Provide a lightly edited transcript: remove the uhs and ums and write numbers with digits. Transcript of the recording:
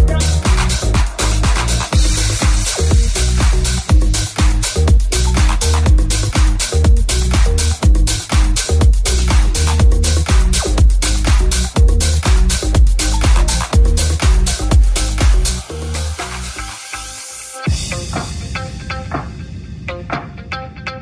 (no speech)